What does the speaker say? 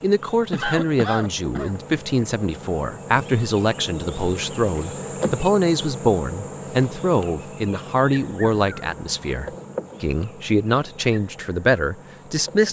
In the court of Henry of Anjou in 1574, after his election to the Polish throne, the Polonaise was born and throve in the hardy, warlike atmosphere. King, she had not changed for the better, dismissed